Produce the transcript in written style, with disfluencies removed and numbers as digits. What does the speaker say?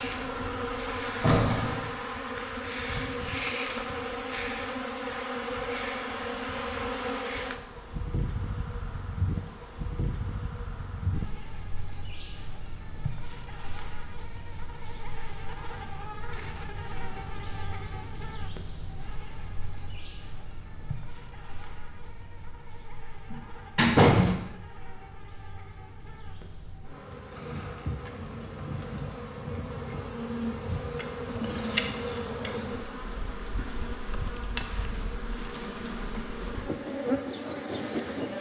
(no speech)